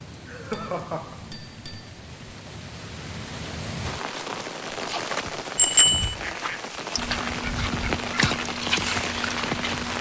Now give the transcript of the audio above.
(no speech)